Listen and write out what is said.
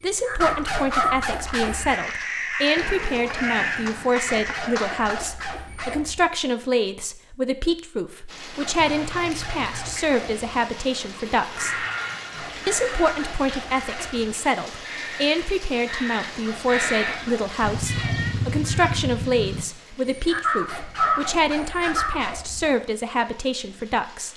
This important point of ethics being settled, Anne prepared to mount the aforesaid little house, a construction of laths with a peaked roof, which had in times past served as a habitation for ducks. This important point of ethics being settled, Anne prepared to mount the aforesaid little house, a construction of laths with a peaked roof, which had in times past served as a habitation for ducks.